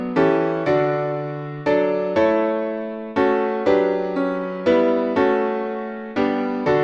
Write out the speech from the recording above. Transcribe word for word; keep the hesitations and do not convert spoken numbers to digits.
(no speech)